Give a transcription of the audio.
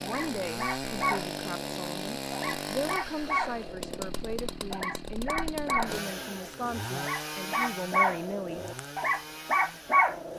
One day, concluded Craft Solomon, there will come to Cypress for a plate of beans a millionaire lumberman from Wisconsin, and he will marry Millie.